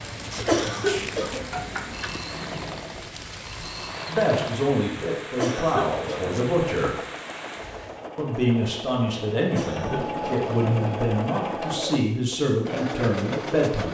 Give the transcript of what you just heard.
Best is only fit for the plow or the butcher. From being astonished at anything, it would have been enough to see his servant return at bedtime.